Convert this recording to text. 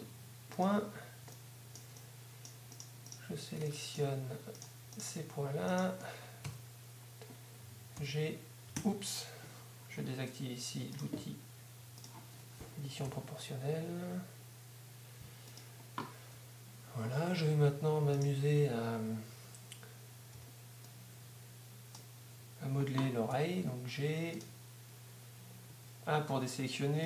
points. Je sélectionne ces points-là. Je désactive ici l'outil édition proportionnelle. Voilà, je vais maintenant m'amuser à modeler l'oreille. Donc j'ai pour désélectionner